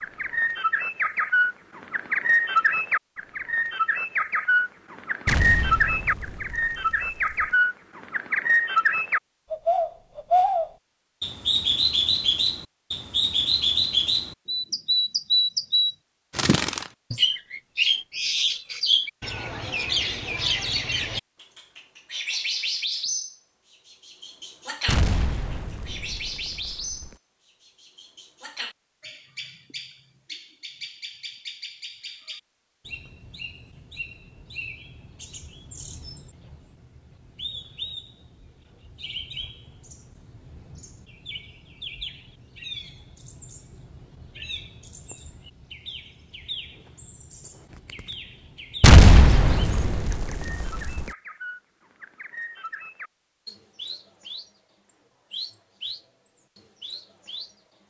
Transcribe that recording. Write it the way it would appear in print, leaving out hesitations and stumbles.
(no speech)